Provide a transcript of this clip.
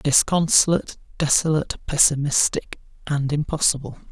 disconsolate, desolate, pessimistic, and impossible.